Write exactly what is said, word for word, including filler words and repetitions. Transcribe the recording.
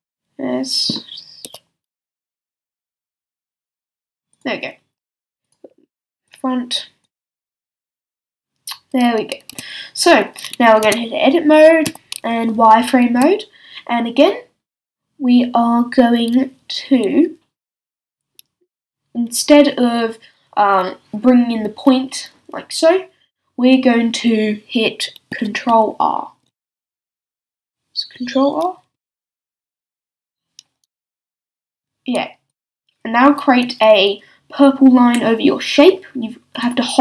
This. There we go. Front. There we go. So now we're going to hit edit mode and wireframe mode, and again we are going to, instead of um, bringing in the point like so, we're going to hit Control R. So Control R. Yeah. And now create a purple line over your shape. You have to hold